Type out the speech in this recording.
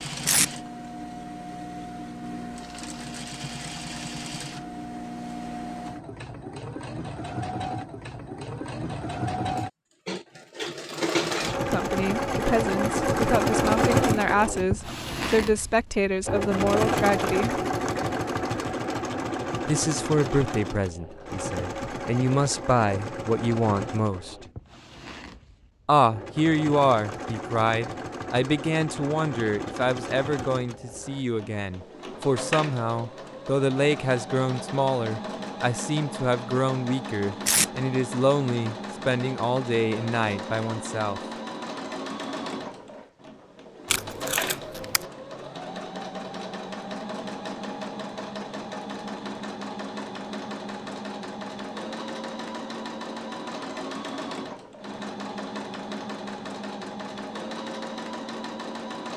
Company, the peasants, without dismounting from their asses, served as spectators of the moral tragedy. This is for a birthday present, he said, and you must buy what you want most. Ah, here you are, he cried. I began to wonder if I was ever going to see you again, for somehow, though the lake has grown smaller, I seem to have grown weaker, and it is lonely spending all day and night by oneself.